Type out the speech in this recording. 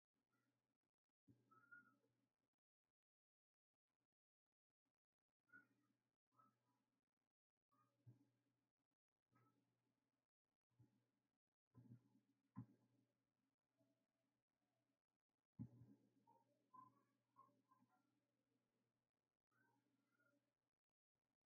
(no speech)